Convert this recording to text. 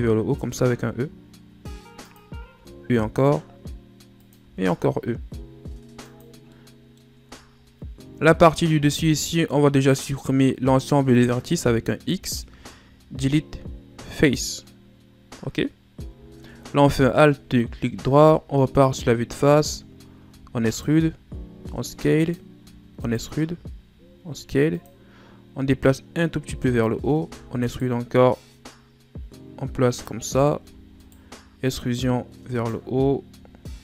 vers le haut comme ça avec un E. Puis encore. Et encore E. La partie du dessus ici, on va déjà supprimer l'ensemble des vertices avec un X. Delete face. Ok. Là on fait un Alt, clic droit, on repart sur la vue de face. On extrude, on scale, on extrude, on scale. On déplace un tout petit peu vers le haut, on extrude encore, on place comme ça. Extrusion vers le haut,